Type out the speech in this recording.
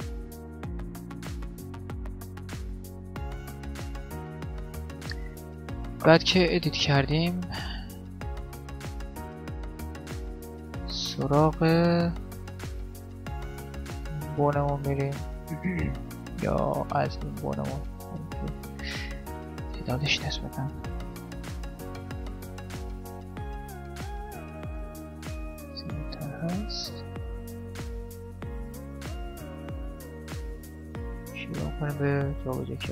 بلکه ادیت کردیم، سراغ بونمون میریم یا از این بونمون تعدادش نسبتاً زیادتر هست، شروع کنیم به جابجا کردن.